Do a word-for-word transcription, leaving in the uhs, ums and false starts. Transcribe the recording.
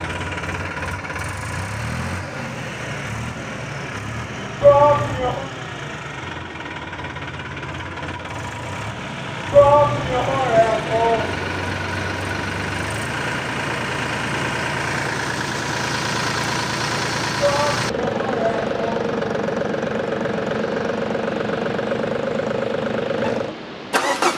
(no speech)